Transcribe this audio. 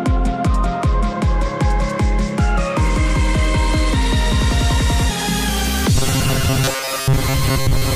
(no speech)